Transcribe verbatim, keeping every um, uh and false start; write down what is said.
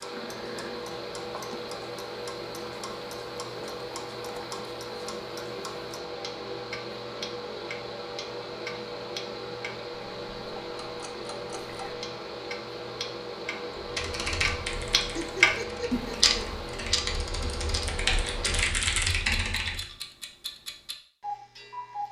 (no speech)